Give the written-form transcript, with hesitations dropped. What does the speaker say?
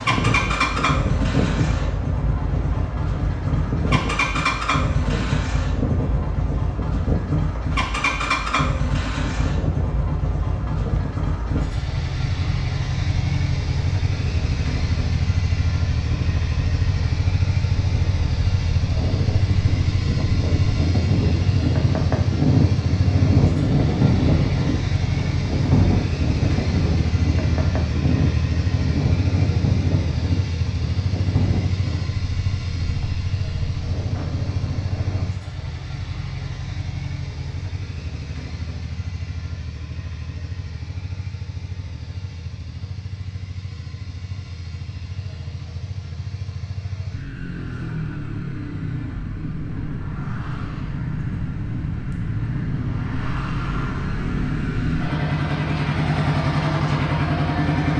(no speech)